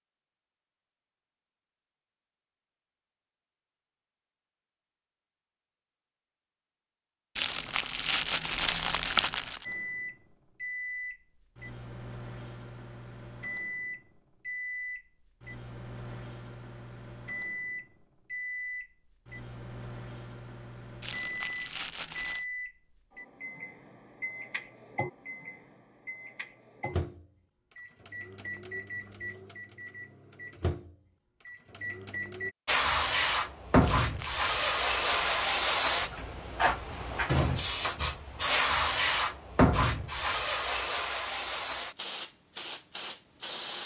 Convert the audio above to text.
(no speech)